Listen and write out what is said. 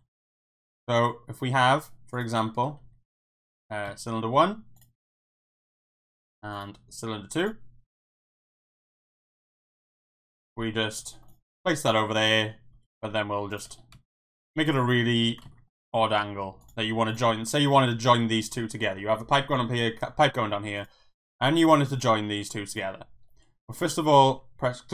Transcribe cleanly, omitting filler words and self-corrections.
So if we have, for example, cylinder 1 and cylinder 2, we just place that over there, but then we'll just make it a really odd angle that you want to join. Say you wanted to join these two together. You have a pipe going up here, pipe going down here, and you wanted to join these two together. Well, first of all, press